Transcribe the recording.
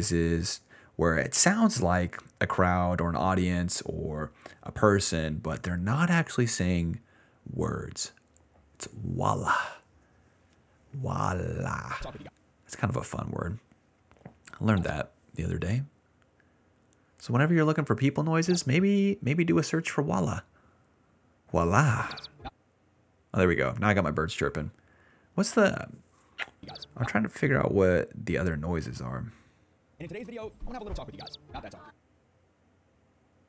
is where it sounds like a crowd or an audience or a person, but they're not actually saying words. It's voila. Voila. It's kind of a fun word. I learned that the other day. So whenever you're looking for people noises, maybe do a search for voila. Voila. Oh, there we go. Now I got my birds chirping. What's the... I'm trying to figure out what the other noises are. In today's video, I want to have a little talk with you guys. Not that talk.